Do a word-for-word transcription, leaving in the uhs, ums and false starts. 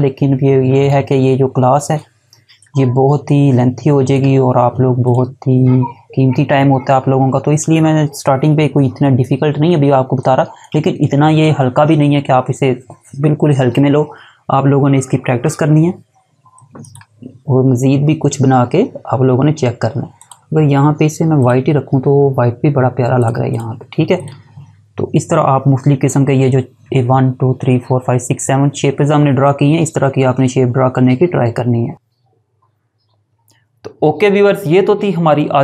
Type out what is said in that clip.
लेकिन ये है कि ये जो क्लास है ये बहुत ही लेंथी हो जाएगी और आप लोग बहुत ही कीमती टाइम होता है आप लोगों का, तो इसलिए मैंने स्टार्टिंग पे कोई इतना डिफ़िकल्ट नहीं अभी आपको बता रहा, लेकिन इतना ये हल्का भी नहीं है कि आप इसे बिल्कुल हल्के में लो। आप लोगों ने इसकी प्रैक्टिस करनी है और मज़ीद भी कुछ बना के आप लोगों ने चेक करना है। भाई यहाँ पे इसे मैं वाइट ही रखूँ तो वाइट भी बड़ा प्यारा लग रहा है यहाँ पे, ठीक है। तो इस तरह आप मुख्तलिफ किस्म के ये जो ए one two three four five six seven shapes हमने ड्रा की हैं, इस तरह की आपने शेप ड्रा करने की ट्राई करनी है। तो ओके व्यूअर्स, ये तो थी हमारी